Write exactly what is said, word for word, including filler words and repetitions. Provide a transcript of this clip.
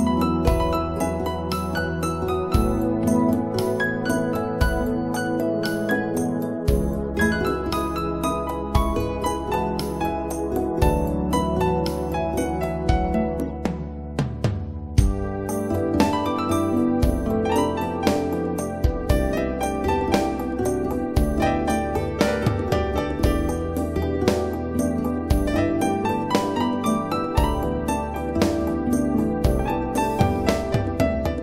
(no speech)